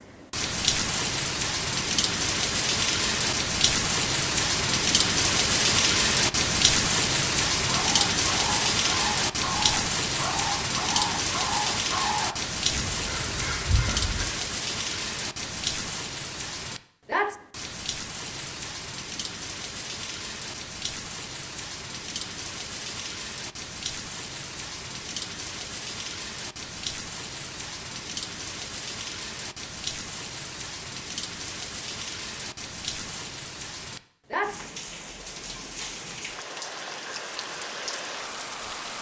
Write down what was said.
That's